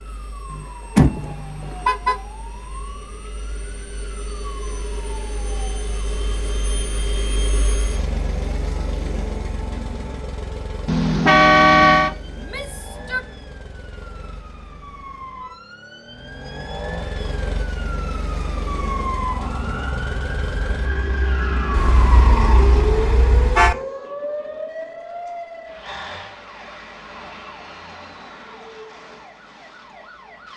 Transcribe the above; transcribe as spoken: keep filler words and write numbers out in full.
(no speech)